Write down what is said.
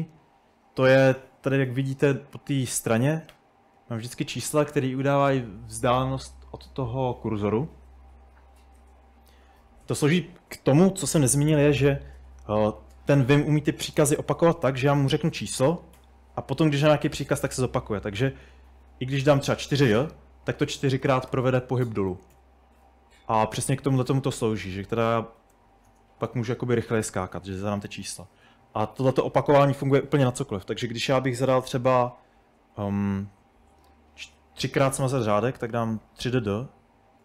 To je tady, jak vidíte, po té straně. Mám vždycky čísla, které udávají vzdálenost od toho kurzoru. To slouží k tomu, co jsem nezmínil, je, že ten Vim umí ty příkazy opakovat tak, že já mu řeknu číslo a potom, když dám nějaký příkaz, tak se zopakuje. Takže i když dám třeba 4J, tak to 4krát provede pohyb dolů. A přesně k tomu to slouží, že teda pak můžu jakoby rychleji skákat, že zadám ty čísla. A tohleto opakování funguje úplně na cokoliv, takže když já bych zadal třeba 3krát smazat řádek, tak dám 3DD